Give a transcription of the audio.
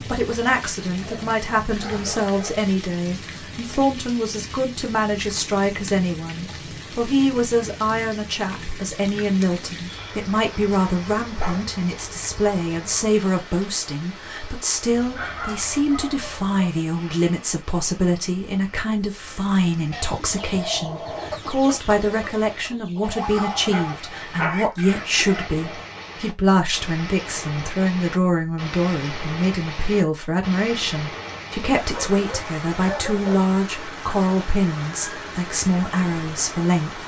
but it was an accident that might happen to themselves any day, and Thornton was as good to manage his strike as any one, for he was as iron a chap as any in Milton. It might be rather rampant in its display and savour of boasting, but still they seemed to defy the old limits of possibility in a kind of fine intoxication, caused by the recollection of what had been achieved and what yet should be. He blushed when Dixon, throwing the drawing-room door open, made an appeal for admiration. She kept its weight together by 2 large coral pins, like small arrows, for length,